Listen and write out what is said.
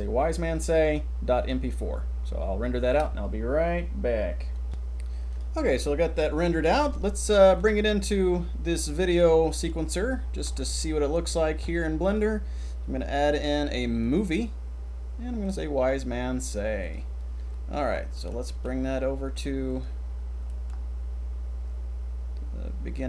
wiseman_say.mp4. So I'll render that out and I'll be right back. Okay, so I got that rendered out. Let's bring it into this video sequencer just to see what it looks like here in Blender. I'm going to add in a movie and I'm going to say Wiseman Say. Alright, so let's bring that over to the beginning.